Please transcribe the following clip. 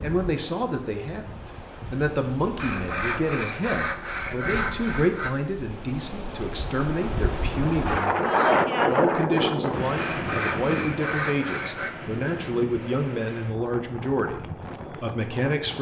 And when they saw that they hadn't, and that the monkey men were getting ahead, were they too great-minded and decent to exterminate their puny rivals? All conditions of life of widely different ages were naturally with young men in the large majority. Of mechanics